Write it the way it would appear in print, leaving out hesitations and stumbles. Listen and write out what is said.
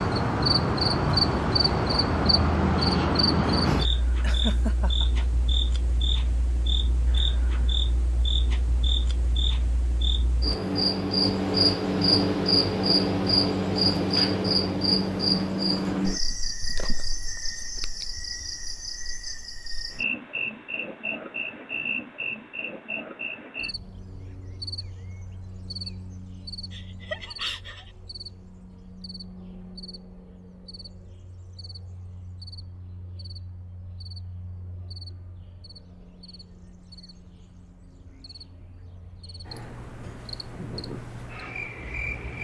(no speech)